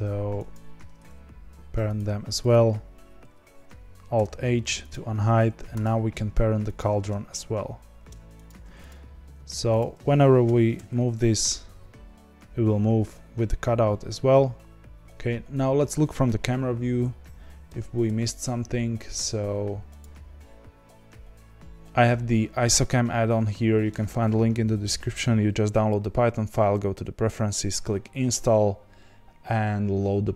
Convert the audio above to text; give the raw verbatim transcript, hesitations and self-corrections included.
So parent them as well. Alt H to unhide, and now we can parent the cauldron as well. So whenever we move this, it will move with the cutout as well. Okay, now let's look from the camera view if we missed something. So I have the ISOCAM add-on here. You can find the link in the description. You just download the Python file, go to the preferences, click install, and load the